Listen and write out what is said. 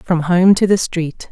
From home to the street.